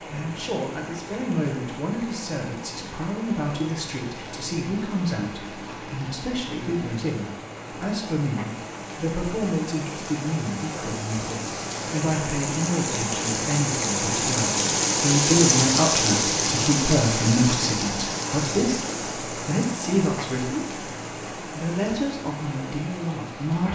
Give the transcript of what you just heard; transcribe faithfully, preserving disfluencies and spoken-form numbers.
I'm sure at this very moment one of his servants is prowling about in the street to see who comes out, and especially who goes in. As for me, the performance interested me equally little, and I paid no attention to anything whatsoever, though doing my utmost to keep her from noticing it. What's this? Let's see what's written. The letters of my dear love, Marjorie.